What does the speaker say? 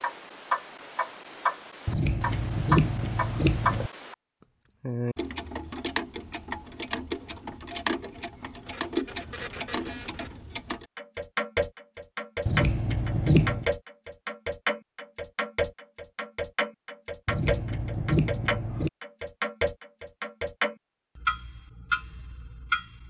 (no speech)